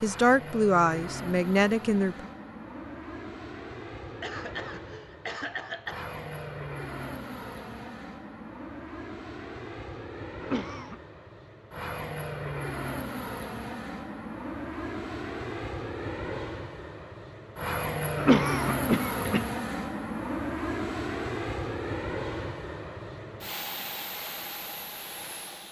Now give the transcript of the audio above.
His dark blue eyes, magnetic in their